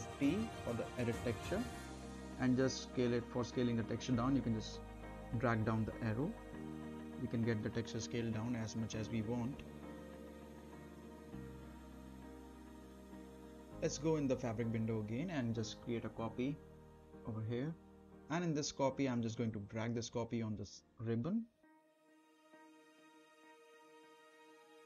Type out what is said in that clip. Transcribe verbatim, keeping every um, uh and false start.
T for the edit texture, and just scale it. For scaling the texture down, you can just drag down the arrow. We can get the texture scaled down as much as we want. Let's go in the fabric window again and just create a copy over here. And in this copy, I'm just going to drag this copy on this ribbon.